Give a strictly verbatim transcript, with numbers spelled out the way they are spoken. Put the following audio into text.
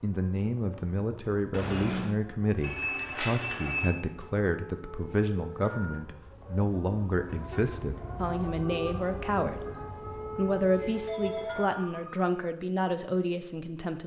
In the name of the Military Revolutionary Committee, Trotsky had declared that the provisional government no longer existed. Calling him a knave or a coward, and whether a beastly glutton or drunkard be not as odious and contemptible